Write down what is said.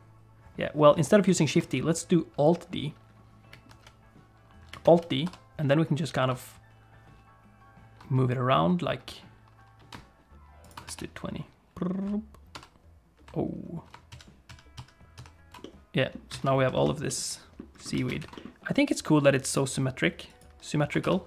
Yeah, well, instead of using Shift-D, let's do Alt-D. Alt-D, and then we can just kind of move it around like, let's do 20. Oh. Yeah, so now we have all of this seaweed. I think it's cool that it's so symmetrical.